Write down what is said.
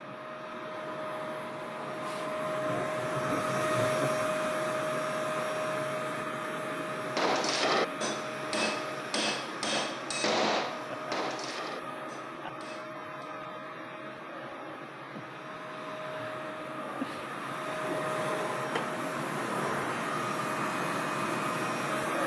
(no speech)